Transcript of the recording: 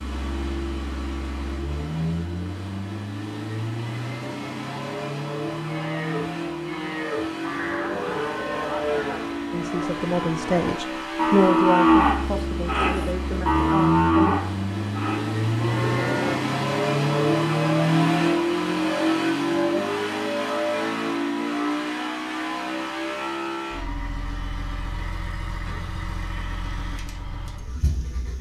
Of the modern stage, nor do I think it possible to see those dramatic arts.